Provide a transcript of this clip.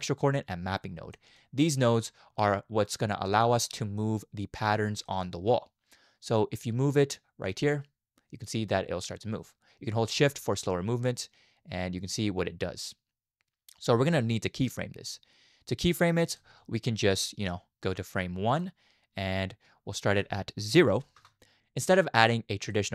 contextual coordinate and mapping node. These nodes are what's going to allow us to move the patterns on the wall. So if you move it right here, you can see that it'll start to move. You can hold shift for slower movement, and you can see what it does. So we're going to need to keyframe this. To keyframe it, we can just, go to frame 1, and we'll start it at 0. Instead of adding a traditional